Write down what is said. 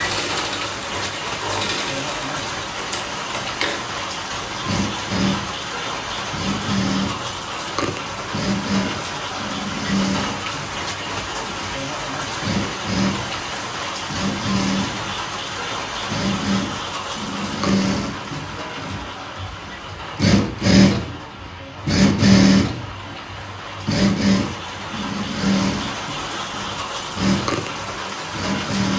(no speech)